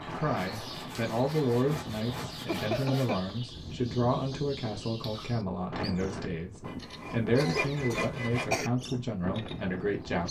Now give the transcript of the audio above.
cry that all the lords, knights, and gentlemen of arms should draw unto a castle called Camelot in those days, and there the king would make a council general and a great joust.